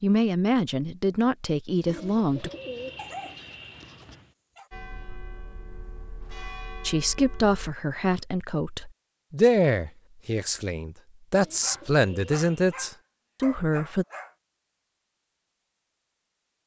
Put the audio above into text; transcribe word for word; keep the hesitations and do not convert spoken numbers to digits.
You may imagine it did not take Edith long to... She skipped off for her hat and coat. "There!" he exclaimed. "That's splendid, isn't it?" To her, for